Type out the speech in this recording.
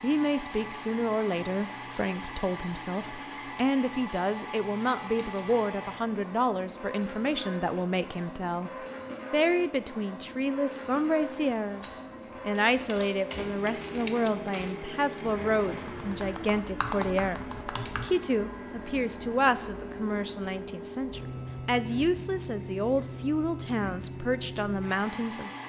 He may speak sooner or later, Frank told himself, and if he does, it will not be the reward of $100 for information that will make him tell. Buried between treeless Sombre Sierras, and isolated from the rest of the world by impassable roads and gigantic cordilleras, Quito appears to us of the commercial 19th century, as useless as the old feudal towns perched on the mountains of